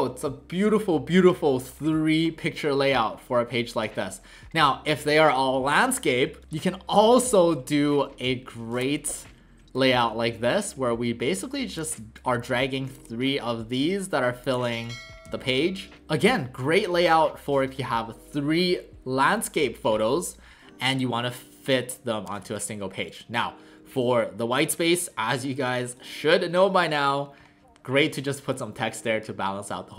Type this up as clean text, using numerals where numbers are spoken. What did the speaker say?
It's a beautiful, beautiful 3-picture layout for a page like this. Now, if they are all landscape, you can also do a great layout like this, where we basically just are dragging 3 of these that are filling the page. Again, great layout for if you have 3 landscape photos and you want to fit them onto a single page. Now, for the white space, as you guys should know by now, great to just put some text there to balance out the whole